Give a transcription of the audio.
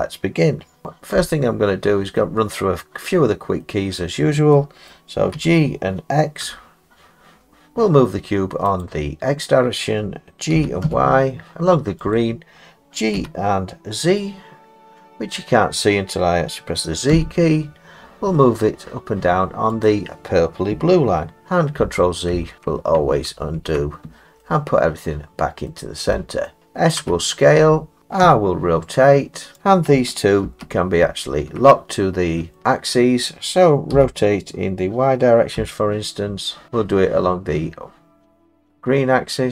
Let's begin. First thing I'm going to do is run through a few of the quick keys as usual. So G and X will move the cube on the X direction, G and Y along the green, G and Z, which you can't see until I actually press the Z key, will move it up and down on the purpley blue line, and Ctrl Z will always undo and put everything back into the center. S will scale, R will rotate, and these two can be actually locked to the axes. So rotate in the Y direction, for instance, we'll do it along the green axis.